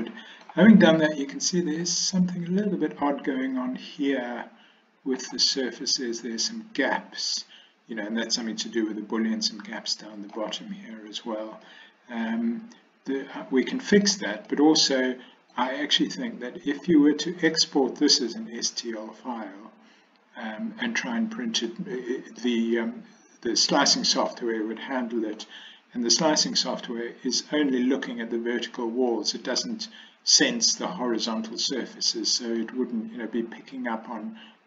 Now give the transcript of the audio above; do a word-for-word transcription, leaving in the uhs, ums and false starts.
Having done that, you can see there's something a little bit odd going on here with the surfaces. There's some gaps, you know, and that's something to do with the boolean, some gaps down the bottom here as well. Um, the, uh, we can fix that, but also I actually think that if you were to export this as an S T L file um, and try and print it, it the, um, the slicing software would handle it, and the slicing software is only looking at the vertical walls. It doesn't sense the horizontal surfaces, so it wouldn't, you know, be picking up on